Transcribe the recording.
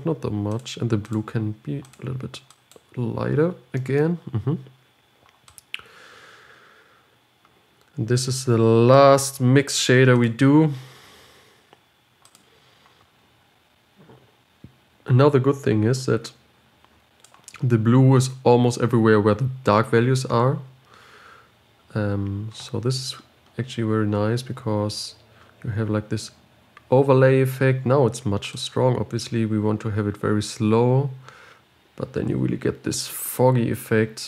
not that much. And the blue can be a little bit lighter again. And this is the last mix shader we do. Another good thing is that the blue is almost everywhere where the dark values are. So this is actually very nice because you have like this overlay effect. Now it's much strong. Obviously we want to have it very slow, but then you really get this foggy effect